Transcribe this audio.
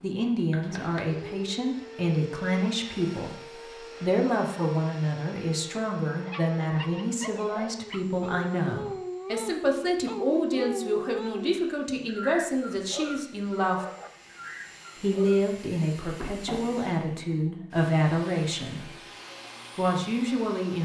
The Indians are a patient and a clannish people. Their love for one another is stronger than that of any civilized people I know. A sympathetic audience will have no difficulty in guessing that she is in love. He lived in a perpetual attitude of adoration. Was usually